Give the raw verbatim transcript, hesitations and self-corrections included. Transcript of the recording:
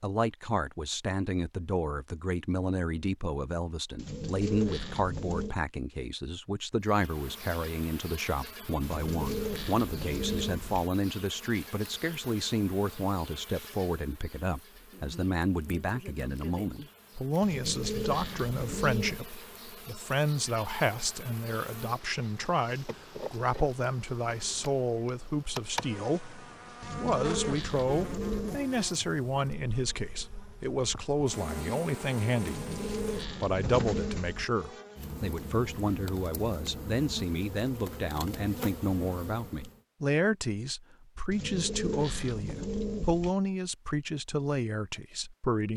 A light cart was standing at the door of the great millinery depot of Elveston, laden with cardboard packing cases which the driver was carrying into the shop one by one. One of the cases had fallen into the street, but it scarcely seemed worthwhile to step forward and pick it up, as the man would be back again in a moment. Polonius's doctrine of friendship, the friends thou hast and their adoption tried, grapple them to thy soul with hoops of steel, was, we trow, a necessary one in his case. It was clothesline, the only thing handy, but I doubled it to make sure. They would first wonder who I was, then see me, then look down and think no more about me. Laertes preaches to Ophelia. Polonius preaches to Laertes. Per reading